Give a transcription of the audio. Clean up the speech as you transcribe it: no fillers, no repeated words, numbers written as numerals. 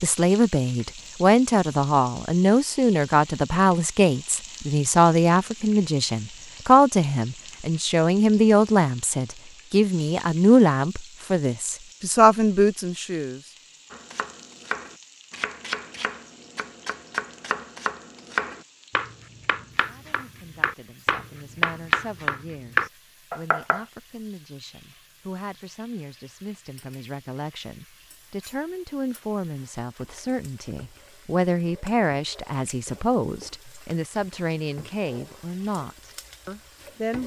The slave obeyed, went out of the hall, and no sooner got to the palace gates than he saw the African magician, called to him, and showing him the old lamp, said, "Give me a new lamp for this." To soften boots and shoes. Aladdin conducted himself in this manner several years, when the African magician, who had for some years dismissed him from his recollection, determined to inform himself with certainty whether he perished, as he supposed, in the subterranean cave or not. Then